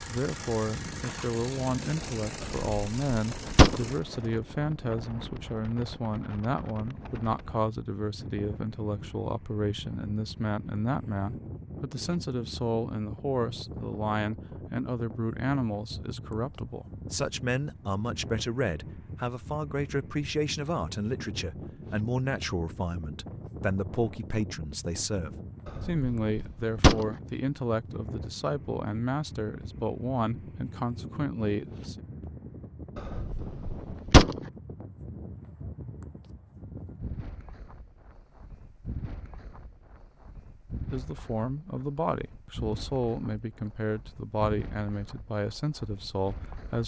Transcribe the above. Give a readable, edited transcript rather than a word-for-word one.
Therefore, if there were one intellect for all men, diversity of phantasms which are in this one and that one would not cause a diversity of intellectual operation in this man and that man, but the sensitive soul in the horse, the lion, and other brute animals is corruptible. Such men are much better read, have a far greater appreciation of art and literature, and more natural refinement than the porky patrons they serve. Seemingly, therefore, the intellect of the disciple and master is but one, and consequently the same. Is the form of the body. The actual soul may be compared to the body animated by a sensitive soul, as